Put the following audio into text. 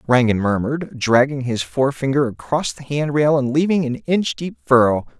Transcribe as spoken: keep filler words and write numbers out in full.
Rangan murmured, dragging his forefinger across the handrail and leaving an inch-deep furrow